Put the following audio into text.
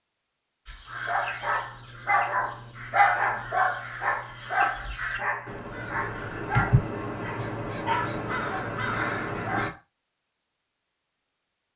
(no speech)